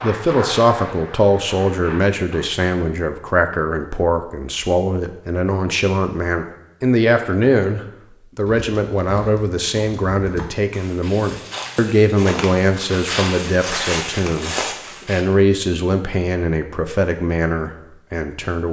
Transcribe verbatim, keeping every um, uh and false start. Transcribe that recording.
The philosophical tall soldier measured a sandwich of cracker and pork and swallowed it in a nonchalant manner. In the afternoon, the regiment went out over the same ground it had taken in the morning. He gave him a glance as from the depths of a tomb, and raised his limp hand in a prophetic manner and turned away.